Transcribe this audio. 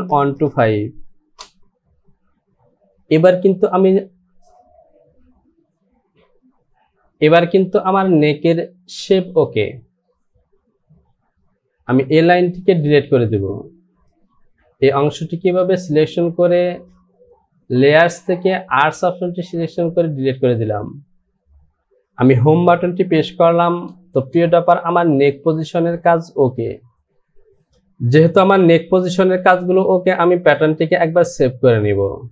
1 to 5 এবার কিন্তু আমার নেকের শেপ ওকে আমি এই লাইনটিকে ডিলিট করে দেব এই অংশটি কিভাবে সিলেকশন করে লেয়ার্স থেকে আর্টস অপশনটি সিলেকশন করে ডিলিট করে দিলাম আমি হোম বাটনটি প্রেস করলাম তো প্রিয় ডপার আমার নেক পজিশনের কাজ ওকে যেহেতু আমার নেক পজিশনের কাজগুলো ওকে আমি প্যাটার্নটিকে একবার সেভ করে নিব